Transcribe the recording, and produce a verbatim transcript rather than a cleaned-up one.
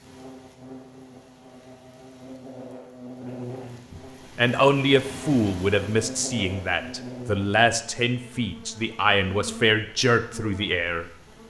And only a fool would have missed seeing that, the last ten feet, the iron was fair jerked through the air.